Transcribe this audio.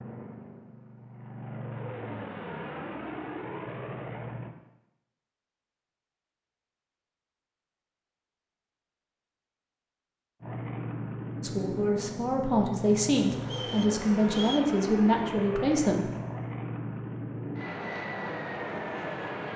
Schools were as far apart as they seemed, and as conventionalities would naturally place them.